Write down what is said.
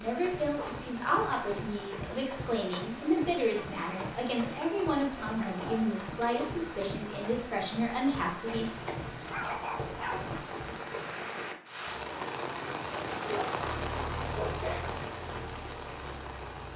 never failed to seize all opportunities of exclaiming, in the bitterest manner, against every one upon whom even the slightest suspicion of indiscretion or unchastity